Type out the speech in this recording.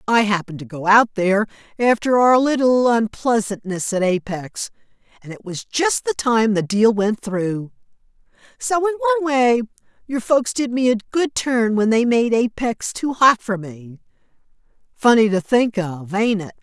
I happened to go out there after our little unpleasantness at Apex, and it was just the time the deal went through. So in one way, your folks did me a good turn when they made Apex too hot for me. Funny to think of, ain't it?